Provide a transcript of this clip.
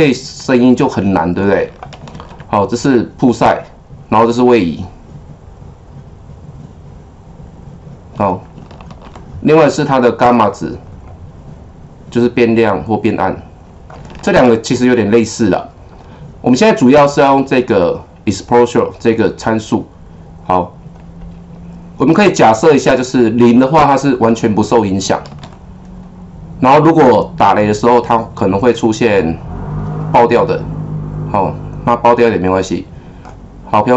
声音就很难，对不对？好，这是曝晒，然后这是位移。好，另外是它的伽马值，就是变亮或变暗。这两个其实有点类似啦。我们现在主要是要用这个 exposure 这个参数。好，我们可以假设一下，就是0的话，它是完全不受影响。然后如果打雷的时候，它可能会出现爆掉的。好，那爆掉一点没关系。好，